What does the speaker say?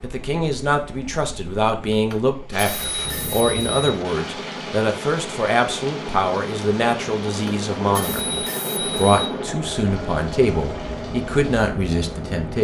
that the king is not to be trusted without being looked after, or in other words, that a thirst for absolute power is the natural disease of monarchy. Brought too soon upon table, he could not resist the temptation.